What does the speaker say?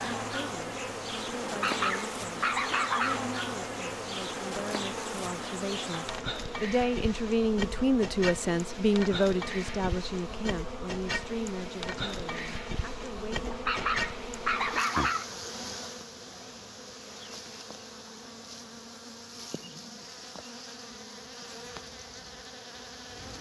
The day intervening between the two ascents being devoted to establishing a camp on the extreme edge of the timberline. After waiting...